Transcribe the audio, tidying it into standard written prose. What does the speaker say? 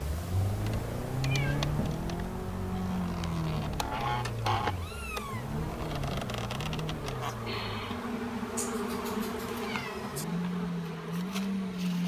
(no speech)